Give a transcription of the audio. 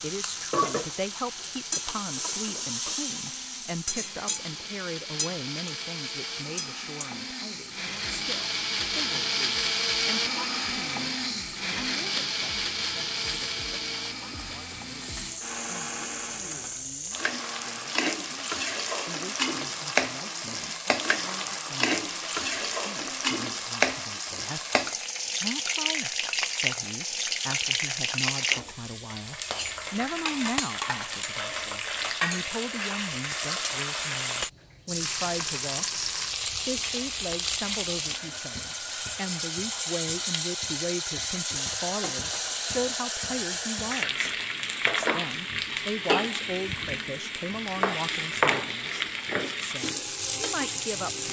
It is true that they helped keep the pond sweet and clean, and picked up and carried away many things which made the shore untidy. Still, they were pleased, and talked to me nicely, and were they better than to say that such a fine bargain was made, and this little green square was hers, and they couldn't help liking it every way that they might. Keith didn't want to wait till after. "I'll try it," said he, after he had gnawed for quite a while. "Never mind now," answered the bachelor, and he told the young one just where to gnaw. When he tried to walk, his 8 legs stumbled over each other, and the weak way in which he waved his pinching forelegs showed how tired he was. Just then a wise old crayfish came along walking sideways. It said, "You might give up